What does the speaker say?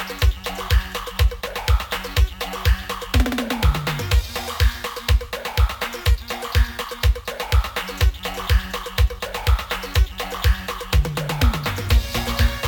(no speech)